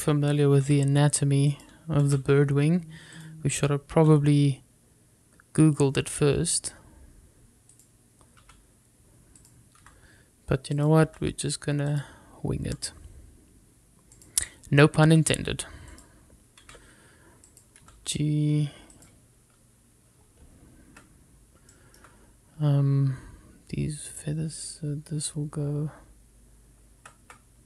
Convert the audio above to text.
familiar with the anatomy of the bird wing, we should have probably Googled it first. But you know what? We're just gonna wing it. No pun intended. These feathers, so this will go